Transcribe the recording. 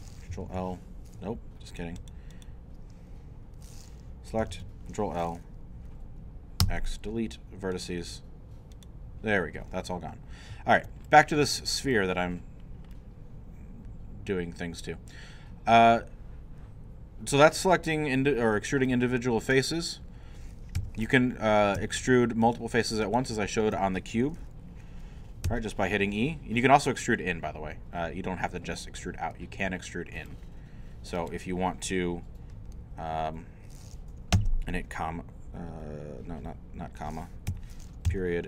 Control L. Nope, just kidding. Select, Control L, X, delete vertices. There we go. That's all gone. All right, back to this sphere that I'm doing things to. So that's selecting or extruding individual faces. You can extrude multiple faces at once, as I showed on the cube, right? Just by hitting E. And you can also extrude in, by the way. You don't have to just extrude out. You can extrude in. So if you want to, and hit comma, no, not comma, period,